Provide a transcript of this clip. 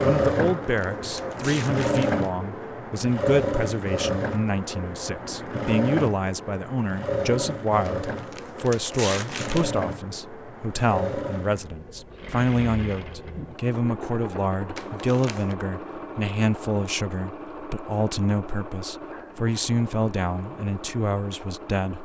One of the old barracks, 300 feet long, was in good preservation in 1906, being utilized by the owner, Joseph Wild, for a store, post office, hotel, and residence. Finally Anyot gave him a quart of lard, a gill of vinegar, and a handful of sugar, but all to no purpose, for he soon fell down, and in 2 hours was dead.